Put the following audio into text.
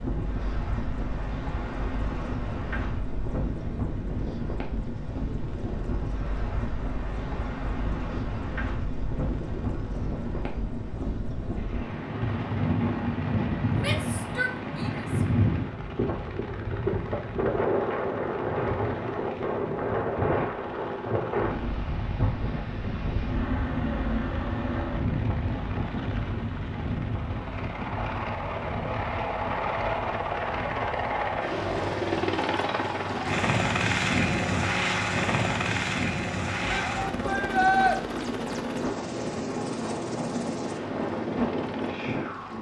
(no speech)